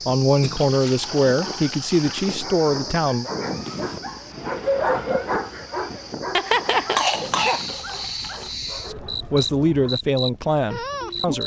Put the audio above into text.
On one corner of the square, he could see the chief store of the town. Was the leader of the Phelan clan.